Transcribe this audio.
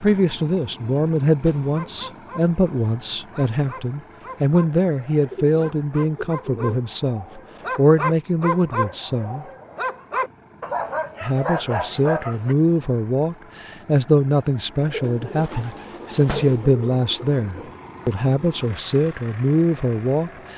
Previous to this, Norman had been once, and but once, at Hampton, and when there he had failed in being comfortable himself, or in making the Woodwards so. Habits, or sit, or move, or walk, as though nothing special had happened since he had been last there. Habits, or sit, or move, or walk,